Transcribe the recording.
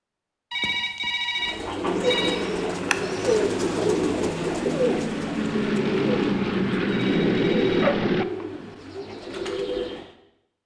(no speech)